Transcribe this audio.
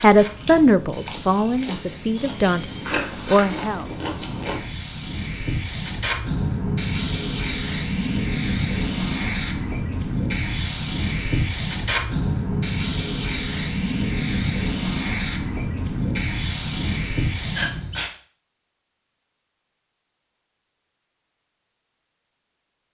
Had a thunderbolt fallen at the feet of Dante, or hell